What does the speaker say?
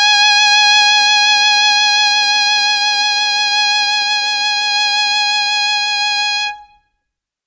(no speech)